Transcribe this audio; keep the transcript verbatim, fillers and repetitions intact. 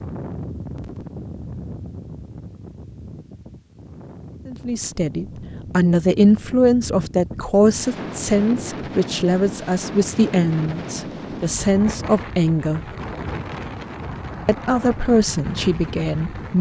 Steadied under the influence of that caused sense which levels us with the animals, the sense of anger. That other person, she began,